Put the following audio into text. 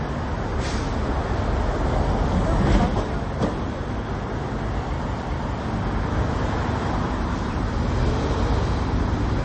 (no speech)